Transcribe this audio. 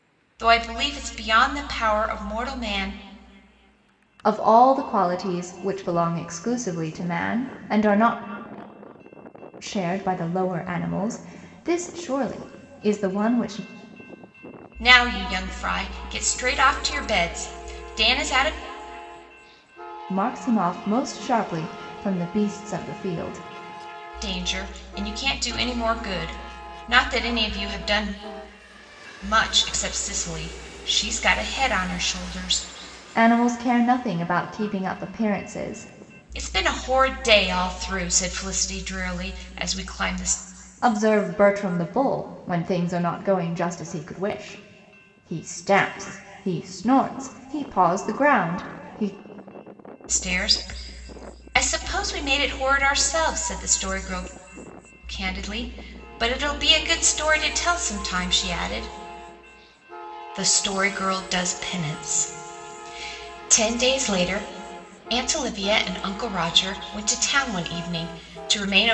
though I believe it's beyond the power of mortal man. Of all the qualities which belong exclusively to man, and are not shared by the lower animals, this surely is the one which... Now, you young fry, get straight off to your beds. Dan is out of... marks him off most sharply from the beasts of the field. Danger, and you can't do any more good. Not that any of you have done much except Cicely. She's got a head on her shoulders. Animals care nothing about keeping up appearances. It's been a horrid day all through, said Felicity drearily as we climbed this. Observe Bertram the bull when things are not going just as he could wish. He stamps, he snorts, he paws the ground, he stares. I suppose we made it horrid ourselves, said the Story Girl candidly, but it'll be a good story to tell sometime, she added. The Story Girl does penance. 10 days later, Aunt Olivia and Uncle Roger went to town one evening to remain